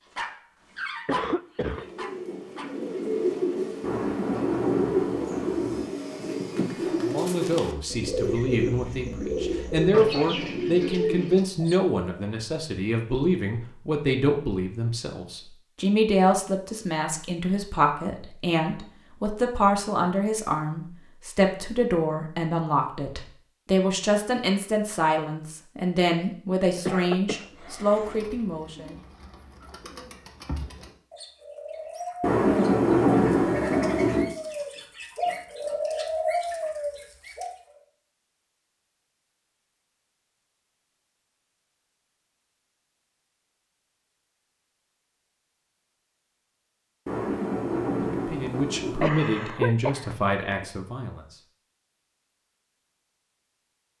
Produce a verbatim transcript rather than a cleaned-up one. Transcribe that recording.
Long ago ceased to believe in what they preach, and therefore they can convince no one of the necessity of believing what they don't believe themselves. Jimmie Dale slipped his mask into his pocket and, with the parcel under his arm, stepped to the door and unlocked it. There was just an instant silence, and then, with a strange, slow creeping motion, which permitted and justified acts of violence.